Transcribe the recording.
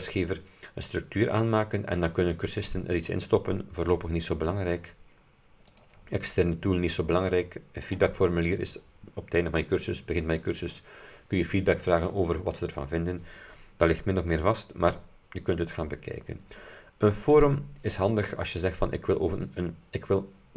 lesgever een structuur aanmaken en dan kunnen cursisten er iets instoppen. Voorlopig niet zo belangrijk. Externe tool niet zo belangrijk. Een feedbackformulier is op het einde van je cursus, begin van je cursus, kun je feedback vragen over wat ze ervan vinden. Dat ligt min of meer vast, maar je kunt het gaan bekijken. Een forum is handig als je zegt van ik wil